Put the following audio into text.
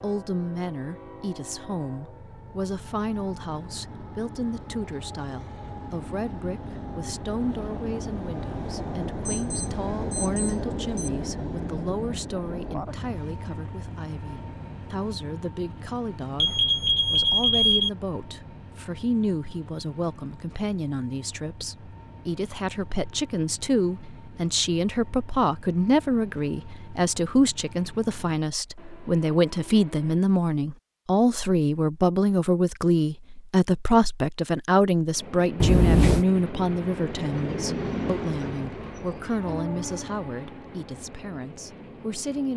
Oldham Manor, Edith's home, was a fine old house built in the Tudor style, of red brick with stone doorways and windows, and quaint, tall, ornamental chimneys with the lower story entirely covered with ivy. Towser, the big collie dog, was already in the boat, for he knew he was a welcome companion on these trips. Edith had her pet chickens too, and she and her papa could never agree as to whose chickens were the finest when they went to feed them in the morning. All three were bubbling over with glee at the prospect of an outing this bright June afternoon upon the River Thames. Boat landing, where Colonel and Mrs. Howard, Edith's parents, were sitting in